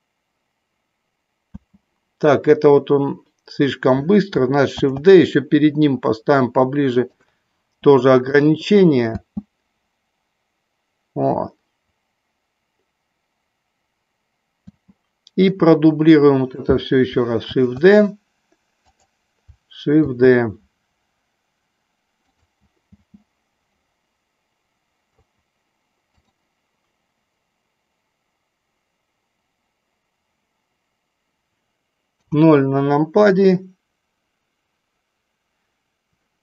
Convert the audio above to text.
Так, это вот он слишком быстро. Значит, Shift-D. Еще перед ним поставим поближе тоже ограничение. Вот. И продублируем вот это все еще раз. Shift-D. Shift-D. Ноль на нампаде.